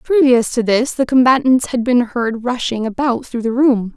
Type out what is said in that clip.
Previous to this, the combatants had been heard rushing about through the room.